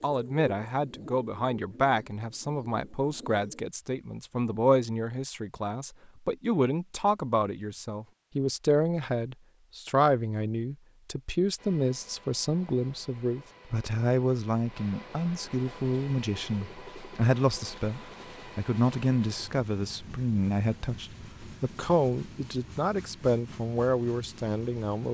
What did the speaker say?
I'll admit I had to go behind your back and have some of my postgrads get statements from the boys in your history class, but you wouldn't talk about it yourself." He was staring ahead, striving, I knew, to pierce the mists for some glimpse of Ruth. But I was like an unskillful magician. I had lost the spell. I could not again discover the spring I had touched. The cone it did not expand from where we were standing now moved.